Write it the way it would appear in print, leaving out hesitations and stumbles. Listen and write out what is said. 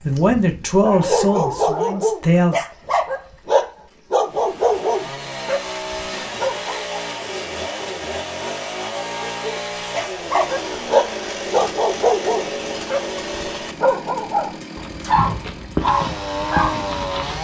And when the troll saw Swine's tails,